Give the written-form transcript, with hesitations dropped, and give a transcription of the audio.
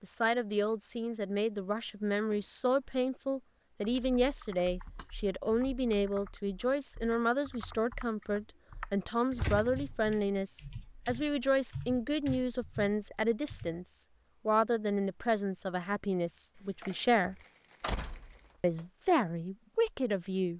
The sight of the old scenes had made the rush of memories so painful that even yesterday she had only been able to rejoice in her mother's restored comfort and Tom's brotherly friendliness, as we rejoice in good news of friends at a distance, rather than in the presence of a happiness which we share. It is very wicked of you,